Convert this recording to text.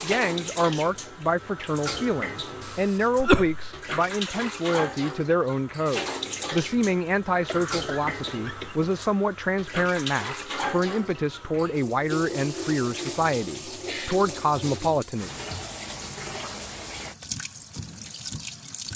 Gangs are marked by fraternal feeling, and narrow cliques by intense loyalty to their own code. The seeming antisocial philosophy was a somewhat transparent mask for an impetus toward a wider and freer society, toward cosmopolitanism.